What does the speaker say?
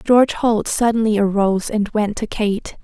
George Holt suddenly arose and went to Kate.